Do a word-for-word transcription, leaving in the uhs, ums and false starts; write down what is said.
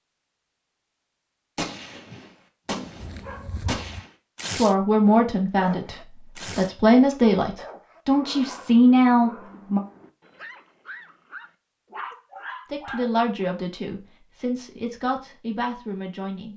Sure, where Morton found it. That's plain as daylight. Don't you see now? Stick to the larger of the two, since it's got a bathroom adjoining.